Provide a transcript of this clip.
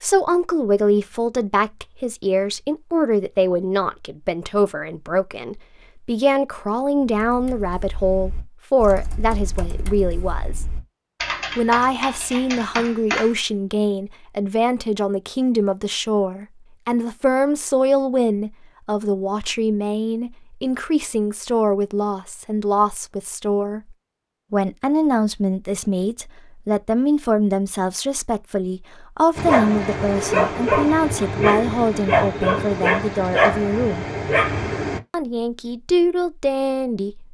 So Uncle Wiggily folded back his ears in order that they would not get bent over and broken, began crawling down the rabbit hole, for that is what it really was. When I have seen the hungry ocean gain advantage on the kingdom of the shore, and the firm soil win of the watery main, increasing store with loss and loss with store. When an announcement is made, let them inform themselves respectfully of the name of the person and pronounce it while holding open for them the door of your room. On Yankee Doodle Dandy.